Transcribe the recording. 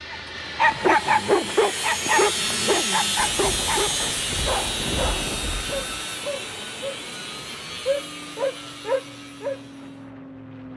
(no speech)